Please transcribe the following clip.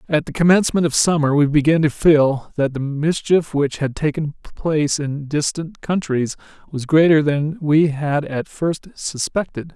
At the commencement of summer, we began to feel that the mischief which had taken place in distant countries was greater than we had at first suspected.